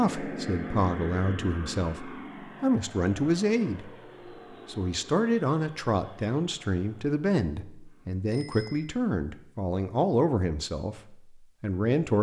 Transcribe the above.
said Pod aloud to himself. I must run to his aid. So he started on a trot downstream to the bend, and then quickly turned, falling all over himself, and ran toward